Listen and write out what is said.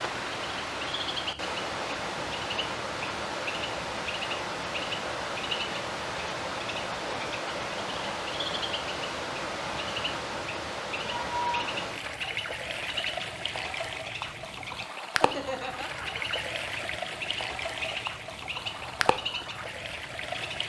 (no speech)